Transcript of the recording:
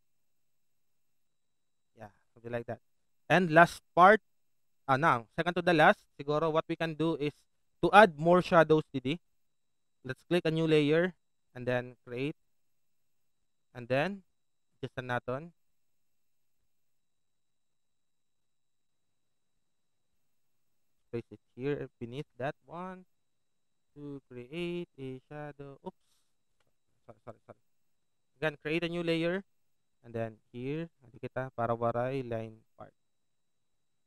Yeah, something like that. And last part, now, second to the last, siguro what we can do is to add more shadows, Didi. Let's click a new layer and then create. And then, just natin. Place it here beneath that one to create a shadow. Oops. Sorry. Again, create a new layer. And then here, kita para waray line part.